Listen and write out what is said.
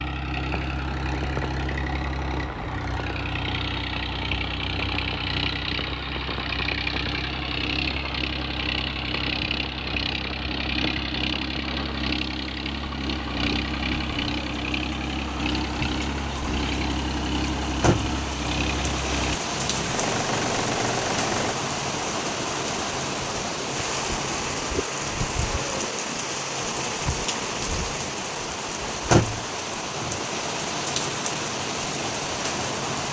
(no speech)